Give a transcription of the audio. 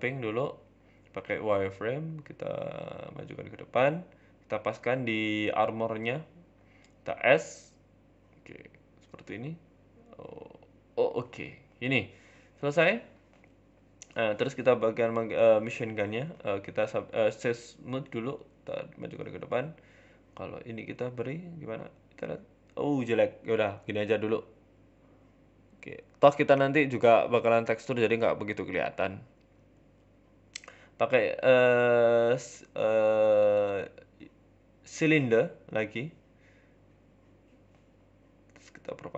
ping dulu pakai wireframe, kita majukan ke depan, kita paskan di armornya, kita S, oke, seperti ini. Oke, ini selesai. Terus kita bagian machine gunnya, kita set smooth dulu, kita majukan ke depan. Kalau ini kita beri gimana? Kita lihat, jelek. Yaudah, gini aja dulu. Oke, toh kita nanti juga bakalan tekstur jadi nggak begitu kelihatan. Pakai silinder lagi. Terus kita